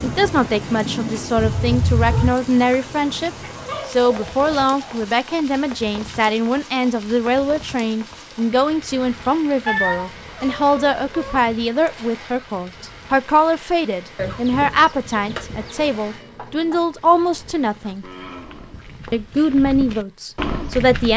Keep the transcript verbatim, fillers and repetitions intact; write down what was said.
It does not take much of this sort of thing to wreck an ordinary friendship. So before long, Rebecca and Emma Jane sat in one end of the railway train and going to and from Riverboro, and Huldah occupied the other with her court. Her color faded, and her appetite at table dwindled almost to nothing. A good many votes, so that the